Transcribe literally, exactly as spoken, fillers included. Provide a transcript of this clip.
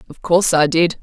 Of course I did.